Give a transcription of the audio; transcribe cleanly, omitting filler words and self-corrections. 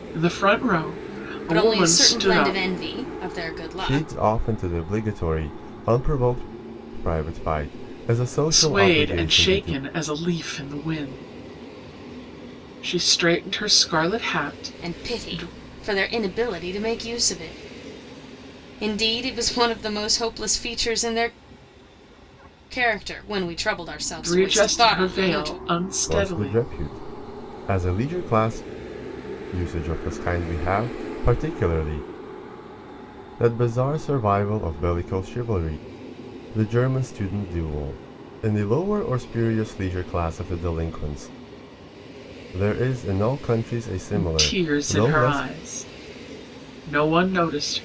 In the front row, but only a certain blend of envy of their good luck. Sheets off into the obligatory, unprovoked private fight as a social swayed and shaken as a leaf in the wind. She straightened her scarlet hat and pitied for their inability to make use of it. Indeed, it was one of the most hopeless features in their character when we troubled ourselves to readjusted her veil unsteadily. As a leisure class usage of this kind we have, particularly that bizarre survival of bellicose chivalry, the German student duel. In the lower or spurious leisure class of the delinquents, there is in all countries a similar tears in her eyes. No one noticed